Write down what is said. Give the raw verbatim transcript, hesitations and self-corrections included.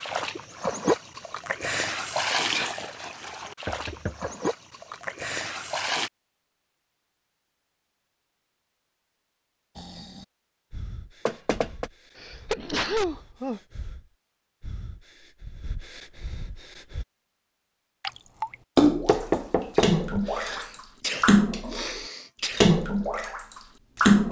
Oh.